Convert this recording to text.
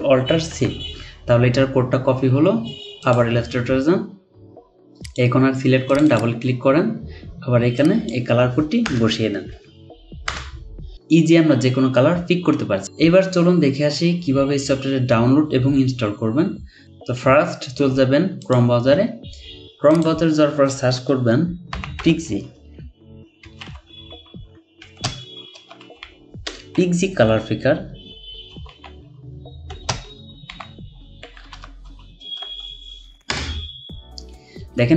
Alter C, তাহলে এটার কোডটা কপি হলো। আবার ইলাস্ট্রেটরে যান, এই কর্নার সিলেক্ট করেন, ডাবল ক্লিক করেন, আবার এখানে এই কালার কোডটি বসিয়ে দেন। ইজি আমরা যে কোনো কালার পিক করতে পারছি। এবার চলুন দেখে আসি কিভাবে এই সফটওয়্যার ডাউনলোড এবং ইনস্টল করবেন। তো ফার্স্ট চলে যাবেন ক্রোম ব্রাউজারে, ক্রোম ব্রাউজারে যাওয়ার পর সার্চ করবেন পিক্সি, পিক্সি কালার পিকার। দেখেন